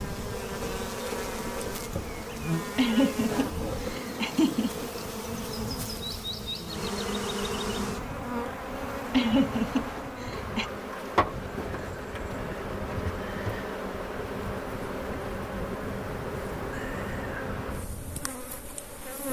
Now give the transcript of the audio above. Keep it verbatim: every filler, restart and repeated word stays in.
(no speech)